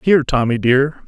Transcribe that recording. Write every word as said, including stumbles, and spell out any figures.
Here, Tommy dear,